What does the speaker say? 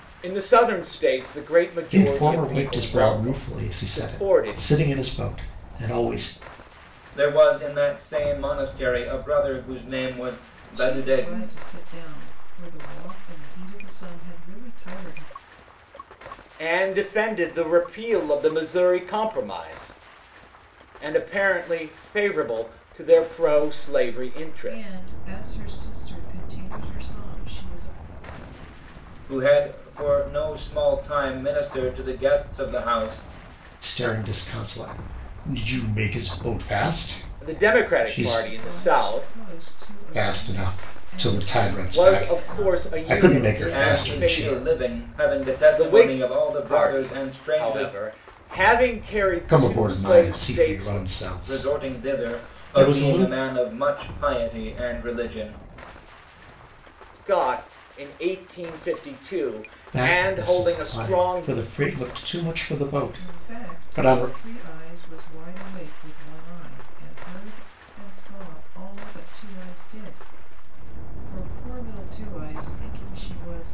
In the southern states, the great majority the informer wiped his brow ruefully as he said it, sitting in his boat, and always. There was in that same monastery a brother whose name was Benedict. She was glad to sit down, for the walk and the heat of the sun had really tired her. And defended the repeal of the Missouri Compromise, and apparently favorable to their pro-slavery interests. And as her sister continued her song, she was who had for no small time ministered to the guests of the house. Staring disconsolate. Did you make his boat fast? The Democratic Party in the South, fast enough till the tide runs back. Of course a I couldn't make her faster than she. Living, having the testimony of all the brothers and strangers, however, having carried come aboard mine and see for your own selves. Resorting thither, there was a man of much piety and religion. Scott in 1852, and holding a strong. For the freight looked too much for the boat. In fact, but on Three Eyes was wide awake with one eye, and heard and saw all that Two Eyes did. For poor little Two Eyes, thinking she was